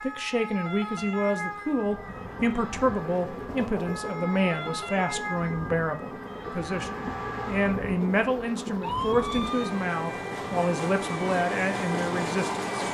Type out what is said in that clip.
Thick, shaken, and weak as he was, the cool, imperturbable impotence of the man was fast growing unbearable. Position. And a metal instrument forced into his mouth while his lips bled in their resistance.